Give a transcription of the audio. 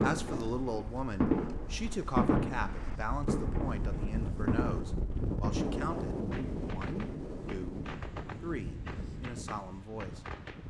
As for the little old woman, she took off her cap and balanced the point on the end of her nose, while she counted 1, 2, 3 in a solemn voice.